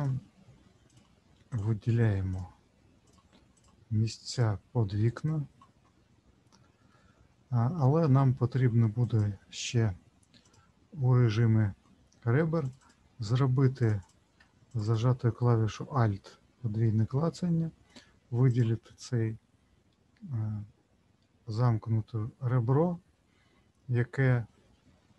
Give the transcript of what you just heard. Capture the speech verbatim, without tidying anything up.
виділяємо місця під вікна, але нам потрібно буде ще у режимі ребер зробити зажатою клавішу Alt подвійне клацання, виділити цей замкнуте ребро, яке